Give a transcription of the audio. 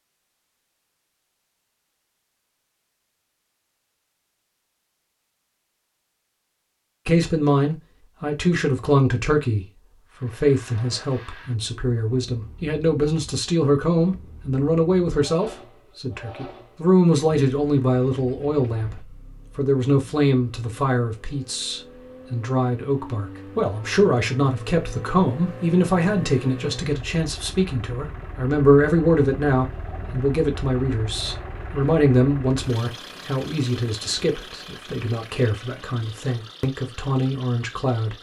Case been mine, I too should have clung to Turkey for faith in his help and superior wisdom. He had no business to steal her comb and then run away with herself, said Turkey. The room was lighted only by a little oil lamp, for there was no flame to the fire of peats and dried oak bark. Well, I'm sure I should not have kept the comb, even if I had taken it just to get a chance of speaking to her. I remember every word of it now, and will give it to my readers, reminding them once more how easy it is to skip it if they do not care for that kind of thing. Think of tawny orange cloud